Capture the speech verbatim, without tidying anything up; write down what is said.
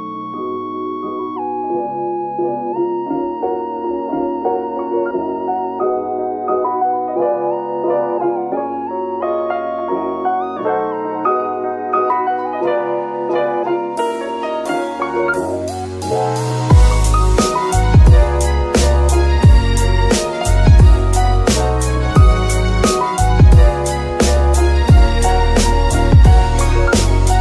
(no speech)